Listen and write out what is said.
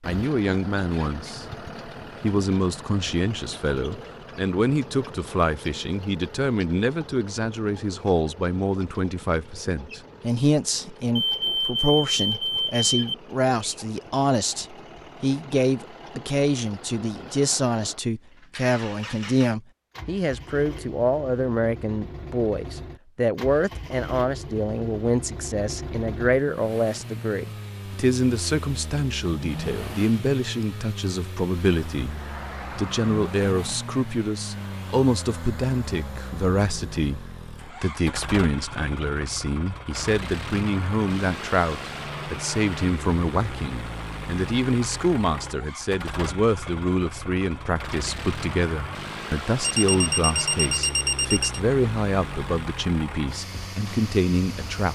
I knew a young man once. He was a most conscientious fellow, and when he took to fly fishing, he determined never to exaggerate his hauls by more than 25%. And hence, in proportion as he roused the honest, he gave occasion to the dishonest to cavil and condemn. He has proved to all other American boys that worth and honest dealing will win success in a greater or less degree. 'Tis in the circumstantial detail, the embellishing touches of probability, the general air of scrupulous, almost of pedantic veracity, that the experienced angler is seen. He said that bringing home that trout had saved him from a whacking, and that even his schoolmaster had said it was worth the rule of 3 and practice put together. A dusty old glass case, fixed very high up above the chimney piece and containing a trout.